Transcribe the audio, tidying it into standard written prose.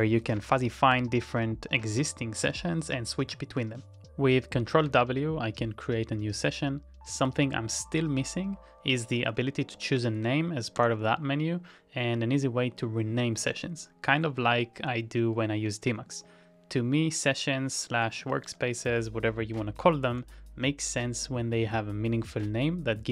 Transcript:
where you can fuzzy find different existing sessions and switch between them. With Ctrl W, I can create a new session. Something I'm still missing is the ability to choose a name as part of that menu and an easy way to rename sessions, kind of like I do when I use Tmux. To me, sessions / workspaces, whatever you want to call them, makes sense when they have a meaningful name that gives